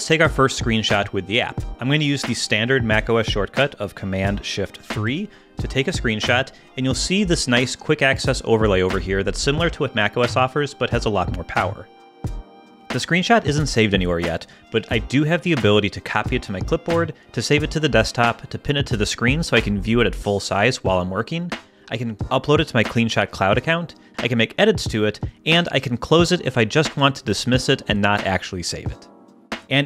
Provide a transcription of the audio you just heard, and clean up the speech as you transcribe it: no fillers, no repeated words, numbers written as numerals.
Let's take our first screenshot with the app. I'm going to use the standard macOS shortcut of Command-Shift-3 to take a screenshot, and you'll see this nice quick access overlay over here that's similar to what macOS offers, but has a lot more power. The screenshot isn't saved anywhere yet, but I do have the ability to copy it to my clipboard, to save it to the desktop, to pin it to the screen so I can view it at full size while I'm working. I can upload it to my CleanShot Cloud account, I can make edits to it, and I can close it if I just want to dismiss it and not actually save it. And